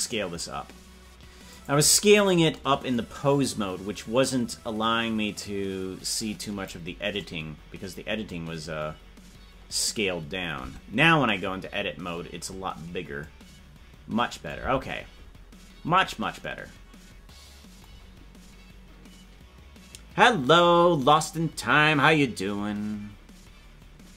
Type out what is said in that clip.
scale this up. I was scaling it up in the pose mode, which wasn't allowing me to see too much of the editing, because the editing was scaled down. Now when I go into edit mode, it's a lot bigger. Much better. Okay. Much, much better. Hello, Lost in Time. How you doing?